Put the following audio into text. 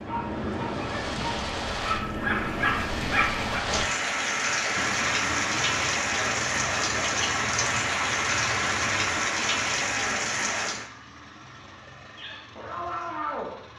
(no speech)